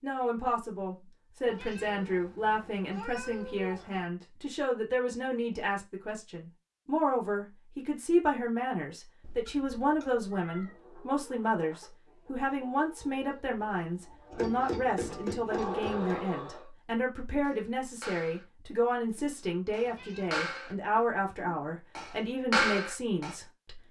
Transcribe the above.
No, impossible, said Prince Andrew, laughing and pressing Pierre's hand, to show that there was no need to ask the question. Moreover, he could see by her manners that she was one of those women, mostly mothers, who having once made up their minds, will not rest until they have gained their end, and are prepared, if necessary, to go on insisting day after day, and hour after hour, and even to make scenes.